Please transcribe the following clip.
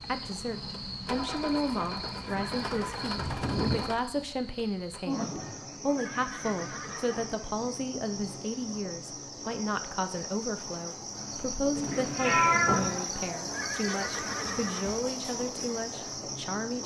At dessert, M. Gillenormand, rising to his feet, with a glass of champagne in his hand, only half full, so that the palsy of his 80 years might not cause an overflow, proposed the health of the married pair. Too much, cajole each other too much, charm each